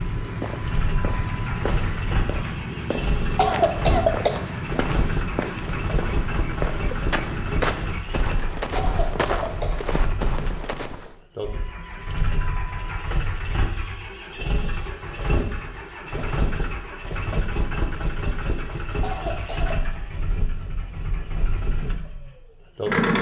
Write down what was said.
Tot. Tot.